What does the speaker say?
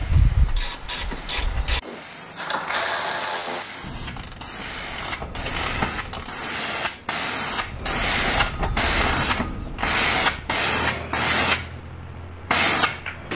(no speech)